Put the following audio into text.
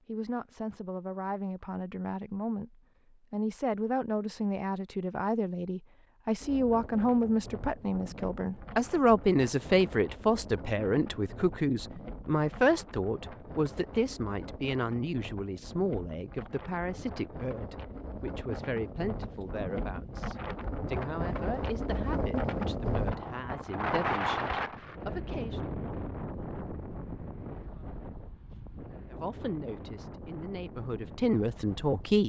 He was not sensible of arriving upon a dramatic moment, and he said, without noticing the attitude of either lady, "I see you walking home with Mr. Putney, Miss Kilburn." As the robin is a favourite foster parent with cuckoos, my first thought was that this might be an unusually small egg of the parasitic bird, which was very plentiful thereabouts. However, is the habit which the bird has in Devonshire of occasionally. I have often noticed in the neighbourhood of Teignmouth and Torquay.